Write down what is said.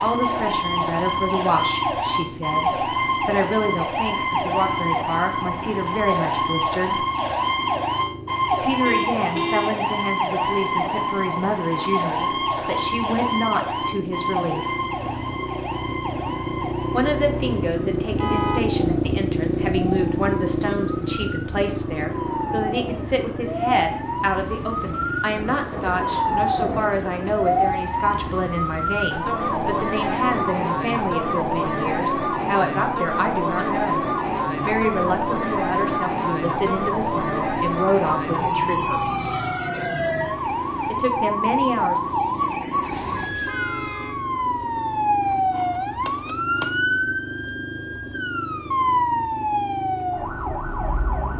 All the fresher and better for the wash," she said. "But I really don't think I could walk very far. My feet are very much blistered." Peter again fell into the hands of the police and sent for his mother as usual, but she went not to his relief. One of the Fingoes had taken his station at the entrance, having moved one of the stones the chief had placed there, so that he could sit with his head out of the opening. I am not Scotch, nor so far as I know is there any Scotch blood in my veins, but the name has been in the family a good many years. How it got there I do not know. Very reluctantly allowed herself to be lifted into the saddle, and rode off with the trooper. It took them many hours.